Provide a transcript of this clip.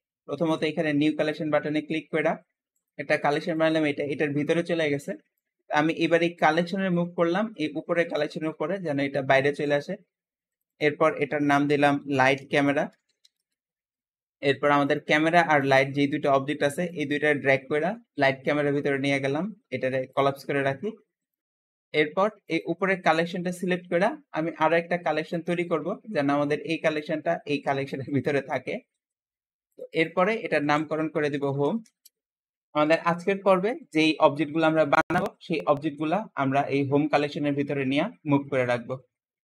প্রথমত এখানে new collection বাটনে ক্লিক করে একটা কালেকশন বানালাম, এটার ভিতরে চলে গেছে। আমি এবার এই কালেকশনে মুভ করলাম, এই উপরে কালেকশনের উপরে যেন এটা বাইরে চলে আসে। এরপর এটার নাম দিলাম লাইট ক্যামেরা। এরপর আমাদের ক্যামেরা আর লাইট যে দুইটা অবজেক্ট আছে এই দুইটা ড্র্যাগ করে লাইট ক্যামেরার ভিতরে নিয়ে গেলাম, এটারে কলাপস করে রাখি। এরপর এই উপরের কালেকশনটা সিলেক্ট করে আমি আরো একটা কালেকশন তৈরি করব যেন আমাদের এই কালেকশনটা এই কালেকশনের ভিতরে থাকে। তো এরপরে এটার নামকরণ করে দিব হোম। আমাদের আজকের পর্বে যেই অবজেক্টগুলো আমরা বানাবো সেই অবজেক্টগুলো আমরা এই হোম কালেকশনের ভিতরে নিয়ে মুভ করে রাখবো।